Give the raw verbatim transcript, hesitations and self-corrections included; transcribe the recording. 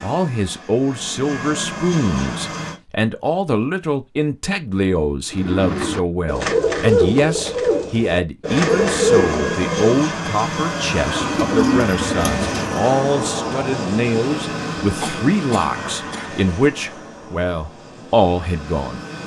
all his old silver spoons, and all the little intaglios he loved so well. And yes, he had even sold the old copper chest of the Renaissance, all studded nails with three locks, in which, well, all had gone.